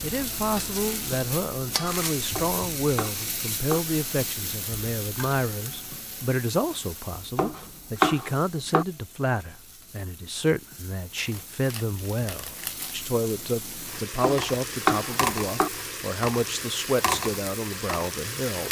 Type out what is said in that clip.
It is possible that her uncommonly strong will compelled the affections of her male admirers, but it is also possible that she condescended to flatter, and it is certain that she fed them well. Which toilet took to polish off the top of the bluff, or how much the sweat stood out on the brow of the hill.